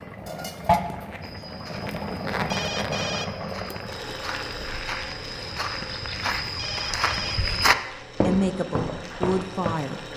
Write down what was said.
and make up a wood fire.